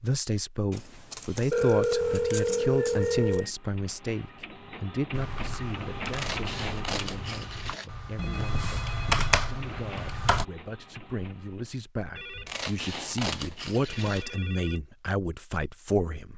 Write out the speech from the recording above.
Thus they spoke, for they thought that he had killed Antinous by mistake, and did not perceive that death was hanging over the head of every one of them. Thank God, we're about to bring Ulysses back. You should see with what might and main I would fight for him.